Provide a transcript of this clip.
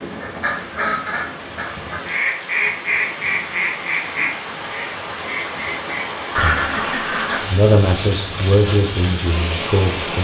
In other matters, words are being talked